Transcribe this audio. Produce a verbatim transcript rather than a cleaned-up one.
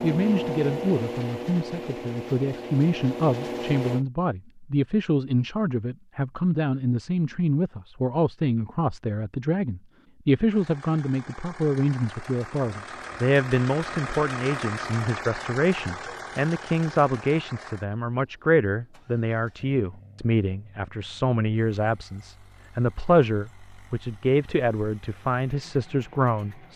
He had managed to get an order from the Home Secretary for the exhumation of Chamberlain's body. The officials in charge of it have come down in the same train with us. We're all staying across there at the Dragon. The officials have gone to make the proper arrangements with your authorities. They have been most important agents in his restoration, and the king's obligations to them are much greater than they are to you. This meeting, after so many years' absence, and the pleasure which it gave to Edward to find his sisters grown